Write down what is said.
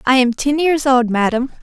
I am 10 years old, madam.